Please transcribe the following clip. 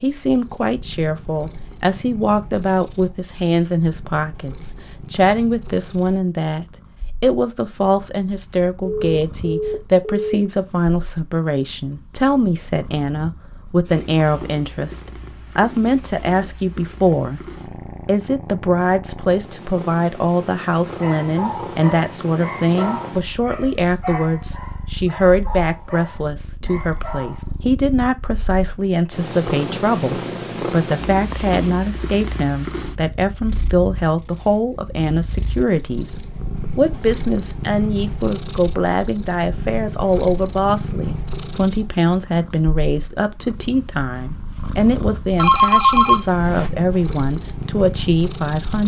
He seemed quite cheerful as he walked about with his hands in his pockets, chatting with this one and that. It was the false and hysterical gaiety that precedes a final separation. "Tell me," said Anna, with an air of interest. "I've meant to ask you before. Is it the bride's place to provide all the house linen and that sort of thing?" But shortly afterwards, she hurried back breathless to her place. He did not precisely anticipate trouble, but the fact had not escaped him that Ephraim still held the whole of Anna's securities. "What business an ye for go blabbing thy affairs all over Bosley?" £20 had been raised up to tea time, and it was the impassioned desire of everyone to achieve 500.